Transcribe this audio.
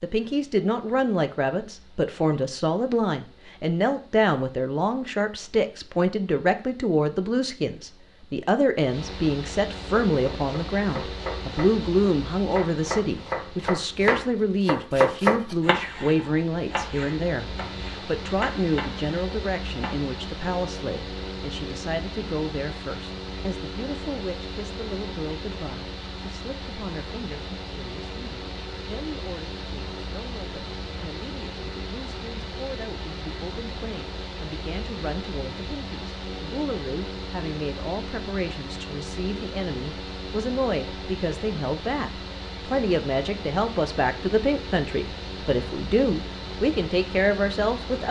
The Pinkies did not run like rabbits, but formed a solid line, and knelt down with their long, sharp sticks pointed directly toward the Blueskins, the other ends being set firmly upon the ground. A blue gloom hung over the city, which was scarcely relieved by a few bluish, wavering lights here and there. But Trot knew the general direction in which the palace lay, and she decided to go there first. As the beautiful witch kissed the little girl goodbye, she slipped upon her finger a curious ring. Then the order to keep the stone open, and immediately the Blueskins poured out into the open plain and began to run toward the Pinkies. Boolaroo, having made all preparations to receive the enemy, was annoyed because they held back. Plenty of magic to help us back to the Pink Country, but if we do, we can take care of ourselves without